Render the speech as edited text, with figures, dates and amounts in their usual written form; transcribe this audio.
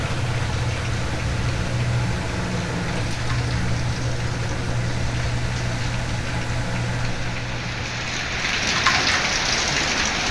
(no speech)